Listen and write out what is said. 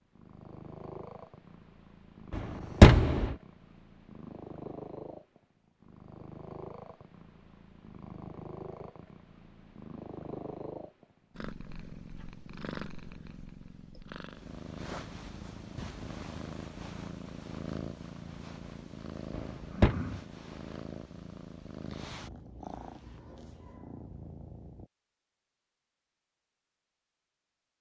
(no speech)